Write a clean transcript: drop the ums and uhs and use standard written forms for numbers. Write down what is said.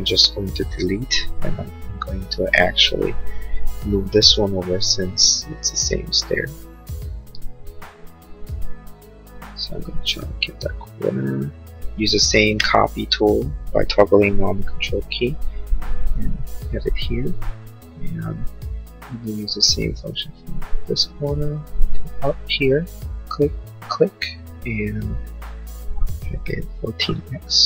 I'm just going to delete, and I'm going to actually move this one over since it's the same stair. So I'm going to try to get that corner. Use the same copy tool by toggling on the control key and have it here. And I'm going to use the same function from this corner to up here. Click, click, and again 14x.